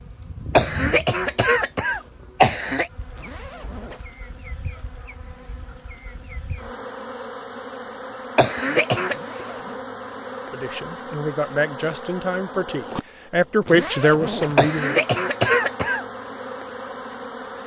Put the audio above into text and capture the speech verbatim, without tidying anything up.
Prediction, and we got back just in time for tea, after which there was some reading.